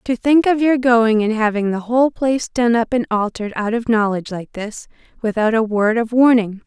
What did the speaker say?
To think of your going and having the whole place done up and altered out of knowledge like this, without a word of warning.